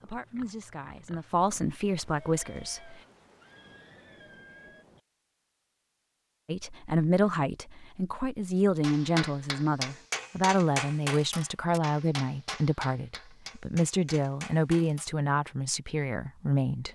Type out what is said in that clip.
Apart from his disguise and the false and fierce black whiskers, and of middle height, and quite as yielding and gentle as his mother. About 11, they wished Mr. Carlyle good night and departed, but Mr. Dill, in obedience to a nod from his superior, remained.